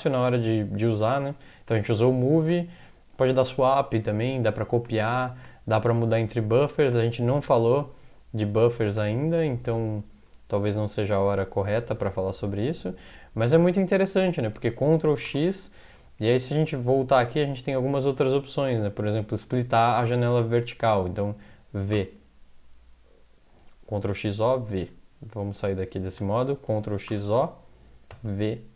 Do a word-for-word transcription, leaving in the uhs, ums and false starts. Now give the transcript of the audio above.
na hora de, de usar, né? Então a gente usou o Move, pode dar swap também, dá para copiar, dá para mudar entre buffers. A gente não falou de buffers ainda, então talvez não seja a hora correta para falar sobre isso, mas é muito interessante, né? Porque control X, e aí se a gente voltar aqui, a gente tem algumas outras opções, né? Por exemplo, splitar a janela vertical, então V. control X O, V. Vamos sair daqui desse modo, control X O, V,